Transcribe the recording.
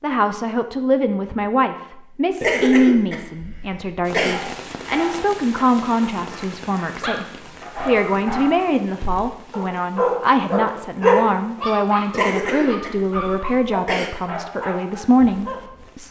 "The house I hope to live in with my wife, Miss Amy Mason," answered Darcy, and he spoke in calm contrast to his former excitement. "We are going to be married in the fall," he went on. "I had not set an alarm, though I wanted to get up early to do a little repair job I had promised for early this morning.